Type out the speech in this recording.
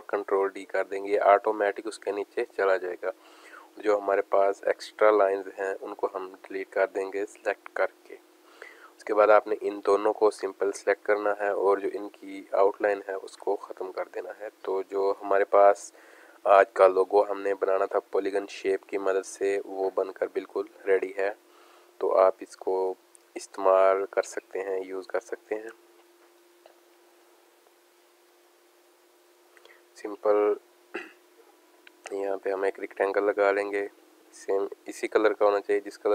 Control D कर देंगे, automatic उसके नीचे चला जाएगा। जो हमारे पास एक्स्ट्रा लाइंस हैं उनको हम डिलीट कर देंगे सिलेक्ट करके। उसके बाद आपने इन दोनों को सिंपल सेलेक्ट करना है और जो इनकी आउटलाइन है उसको ख़त्म कर देना है। तो जो हमारे पास आज का लोगो हमने बनाना था पॉलीगन शेप की मदद से, वो बनकर बिल्कुल रेडी है। तो आप इसको इस्तेमाल कर सकते हैं, यूज़ कर सकते हैं। सिंपल यहाँ पे हम एक रेक्टेंगल लगा लेंगे, सेम इसी कलर का होना चाहिए जिस कलर